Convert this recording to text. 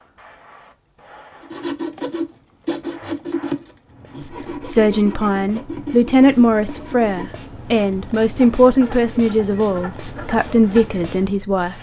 Surgeon Pine, Lieutenant Maurice Frere, and, most important personages of all, Captain Vickers and his wife.